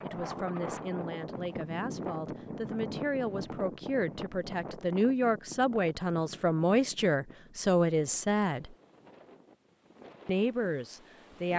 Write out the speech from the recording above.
It was from this inland lake of asphalt that the material was procured to protect the New York subway tunnels from moisture, so it is said. Neighbors. They